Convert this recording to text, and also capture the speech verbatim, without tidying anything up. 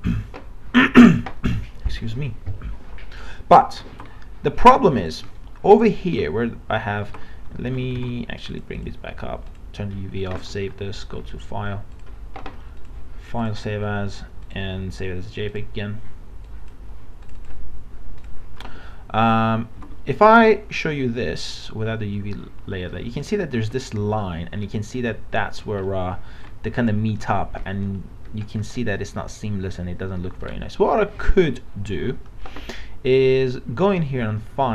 Excuse me. But the problem is over here where I have, let me actually bring this back up, turn the U V off, save this, go to file, file, save as, and save it as a JPEG again. Um, if I show you this without the U V layer there, you can see that there's this line, and you can see that that's where uh, they kind of meet up, and you can see that it's not seamless and it doesn't look very nice. What I could do is go in here and find